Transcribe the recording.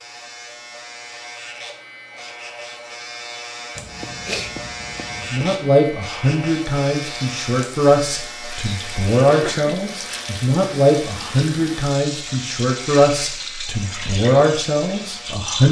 Not life 100 times too short for us to bore ourselves? Is not life 100 times too short for us to bore ourselves?